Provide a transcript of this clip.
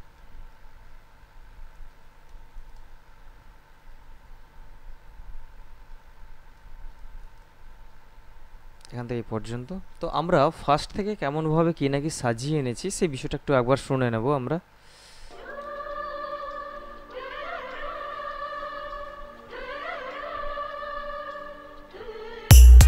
এখান থেকে এই পর্যন্ত। তো আমরা ফার্স্ট থেকে কেমনভাবে কি নাকি সাজিয়ে এনেছি সেই বিষয়টা একটু একবার শুনে নেব আমরা।